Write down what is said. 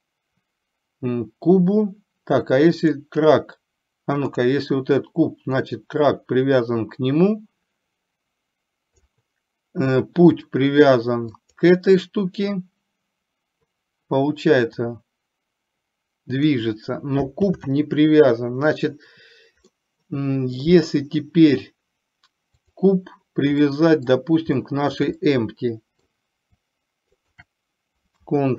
кубу. Так, а если трак, а ну-ка, если вот этот куб, значит трак привязан к нему, путь привязан к этой штуке, получается, движется, но куб не привязан. Значит, если теперь куб привязать, допустим, к нашей empty, Ctrl